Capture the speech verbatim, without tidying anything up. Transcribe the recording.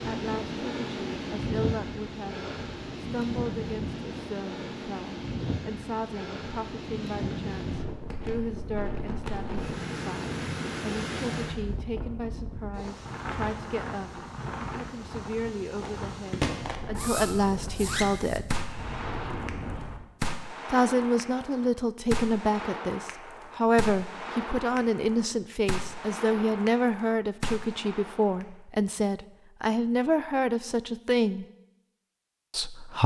At last Pikachu, as ill luck would have it, stumbled against a stone and fell, and Sazing, profiting by the chance, drew his dirk and stabbed him in the side, and when Chokichi, taken by surprise, tried to get up, he hit him severely over the head, until at last he fell dead. Sazing was not a little taken aback at this. However, he put on an innocent face, as though he had never heard of Chokichi before, and said, "I have never heard of such a thing."